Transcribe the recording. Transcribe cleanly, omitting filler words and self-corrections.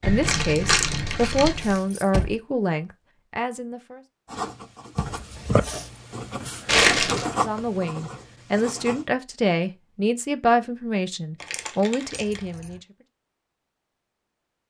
In this case, the 4 tones are of equal length, as in the first on the wing, and the student of today needs the above information only to aid him in the interpretation.